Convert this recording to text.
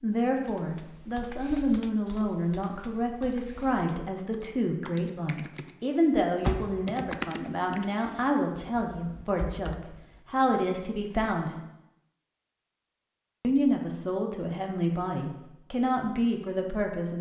Therefore, the sun and the moon alone are not correctly described as the two great lights. Even though you will never find them out, now I will tell you, for a joke, how it is to be found. The union of a soul to a heavenly body cannot be for the purpose of